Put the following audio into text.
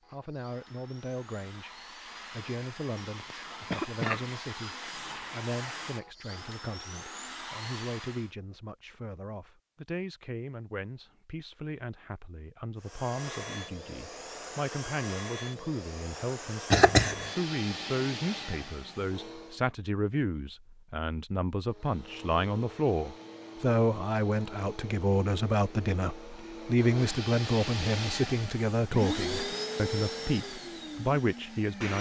half an hour at Normandale Grange, a journey to London, a couple of hours in the city, and then the next train to the continent, on his way to regions much further off. The days came and went, peacefully and happily, under the palms of Ujiji. My companion was improving in health and strength. Who reads those newspapers, those Saturday reviews, and numbers of Punch lying on the floor? Though I went out to give orders about the dinner, leaving Mr. Glenthorpe and him sitting together talking. Of a peep, by which he has been